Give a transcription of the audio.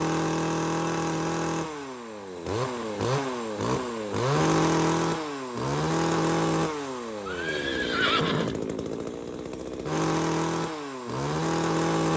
(no speech)